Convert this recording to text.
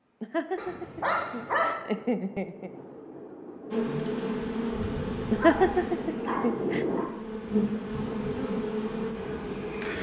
(no speech)